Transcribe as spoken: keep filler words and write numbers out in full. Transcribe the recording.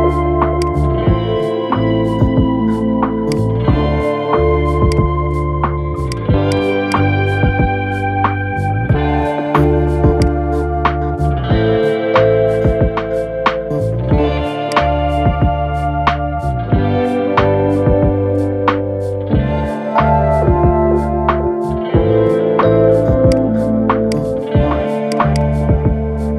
(no speech)